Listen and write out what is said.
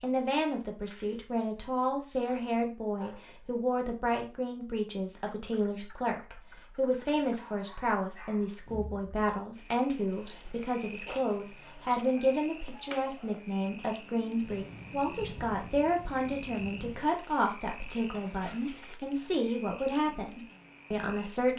In the van of the pursuit ran a tall, fair haired boy who wore the bright green breeches of a tailor's clerk, who was famous for his prowess in these schoolboy battles, and who, because of his clothes, had been given the picturesque nickname of Green Breeks. Walter Scott thereupon determined to cut off that particular button and see what would happen. On a search